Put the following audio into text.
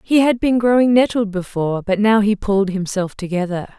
He had been growing nettled before, but now he pulled himself together.